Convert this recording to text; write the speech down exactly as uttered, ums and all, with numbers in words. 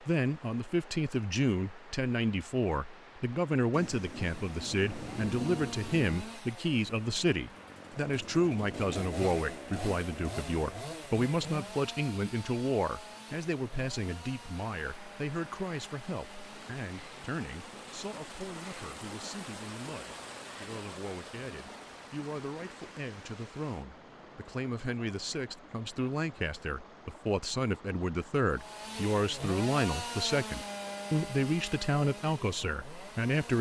Then, on the fifteenth of June, ten ninety-four, the governor went to the camp of the Cid and delivered to him the keys of the city. "That is true, my cousin of Warwick," replied the Duke of York, "but we must not plunge England into war." As they were passing a deep mire, they heard cries for help, and, turning, saw a poor leper who was sinking in the mud. The Earl of Warwick added, "You are the rightful heir to the throne. The claim of Henry the Sixth comes through Lancaster, the fourth son of Edward the Third, yours through Lionel the Second." They reached the town of Alcocer, and after